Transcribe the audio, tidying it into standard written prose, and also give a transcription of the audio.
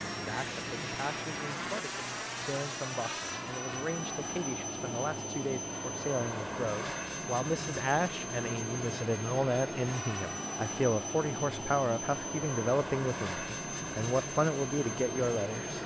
That the passengers were reported sailing from Boston, and it was arranged that Katie should spend the last 2 days before sailing with Rose, while Mrs. Ash and Amy visited an old aunt in Hingham. I feel a 40 horsepower of housekeeping developing within me, and what fun it will be to get your letters.